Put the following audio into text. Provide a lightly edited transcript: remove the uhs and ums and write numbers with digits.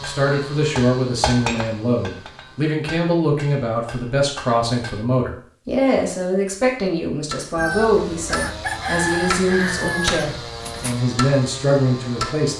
started for the shore with a single-man load, leaving Campbell looking about for the best crossing for the motor. "Yes, I was expecting you, Mr. Spargo," he said, as he resumed his own chair. And his men struggling to replace